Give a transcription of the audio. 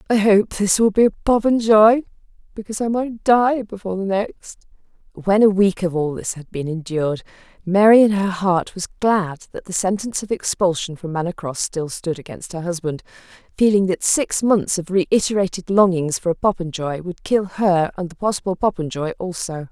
I hope this will be a pop and joy, because I might die before the next." When a week of all this had been endured, Mary in her heart was glad that the sentence of expulsion from Manor Cross still stood against her husband, feeling that 6 months of reiterated longings for a Popenjoy would kill her and the possible Popenjoy also.